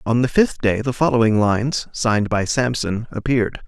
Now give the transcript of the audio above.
On the 5th day, the following lines, signed by Samson, appeared.